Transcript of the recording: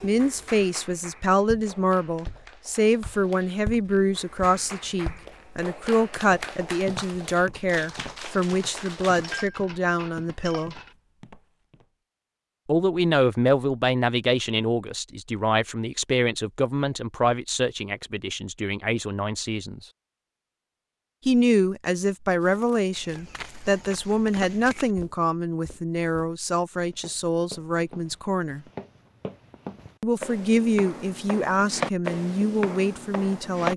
Min's face was as pallid as marble, save for one heavy bruise across the cheek, and a cruel cut at the edge of the dark hair, from which the blood trickled down on the pillow. All that we know of Melville Bay navigation in August is derived from the experience of government and private searching expeditions during 8 or 9 seasons. He knew, as if by revelation, that this woman had nothing in common with the narrow, self-righteous souls of Reichman's Corner. He will forgive you if you ask him, and you will wait for me till I